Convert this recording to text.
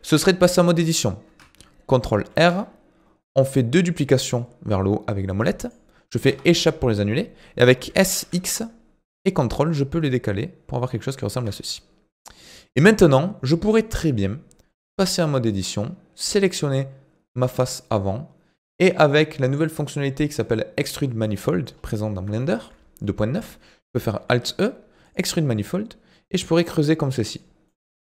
ce serait de passer en mode édition. CTRL R, on fait 2 duplications vers le haut avec la molette. Je fais échappe pour les annuler. Et avec S, X et CTRL, je peux les décaler pour avoir quelque chose qui ressemble à ceci. Et maintenant, je pourrais très bien passer en mode édition, sélectionner ma face avant, et avec la nouvelle fonctionnalité qui s'appelle Extrude Manifold, présente dans Blender 2.9, je peux faire Alt-E, Extrude Manifold, et je pourrais creuser comme ceci.